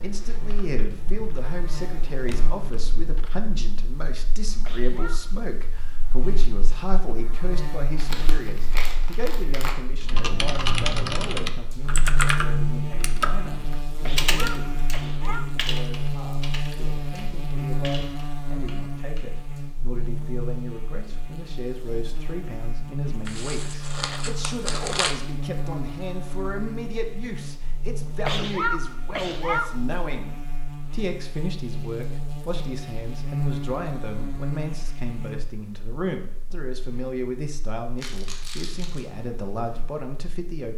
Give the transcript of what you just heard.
instantly had filled the Home Secretary's office with a pungent and most disagreeable smoke, for which he was heartily cursed by his superiors. He gave the young commissioner advice about a railway company which was operating in Arizona, and he did not take it, nor did he feel any regret when the shares rose £3 in as many weeks. It should always be kept on hand for immediate use. Its value is well worth knowing. TX finished his work, washed his hands, and was drying them when Mansus came bursting into the room. As familiar with this style nickel, he had simply added the large bottom to fit the open